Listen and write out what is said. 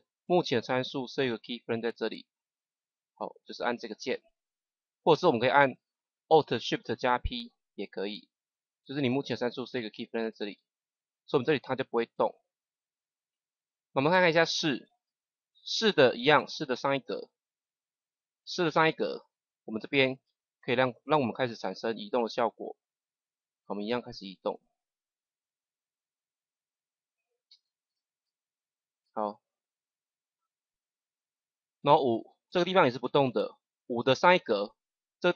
目前的参数是有个 keyframe 在这里，好，就是按这个键，或者是我们可以按 Alt Shift 加 P 也可以，就是你目前的参数是一个 keyframe 在这里，所以我们这里它就不会动。我们看看一下视的一样，视的上一格，我们这边可以让我们开始产生移动的效果，我们一样开始移动。好，然后5这个地方也是不动的，5的上一格，这